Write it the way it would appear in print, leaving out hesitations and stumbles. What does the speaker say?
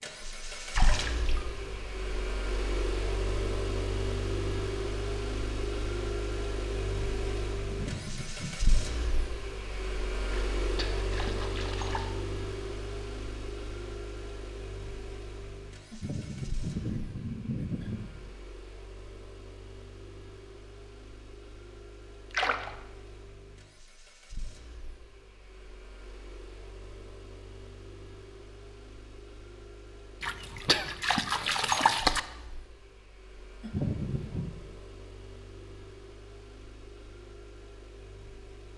(no speech)